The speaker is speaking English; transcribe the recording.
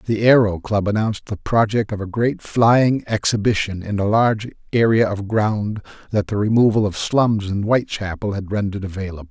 The Aero Club announced the project of a great flying exhibition in a large area of ground that the removal of slums in Whitechapel had rendered available.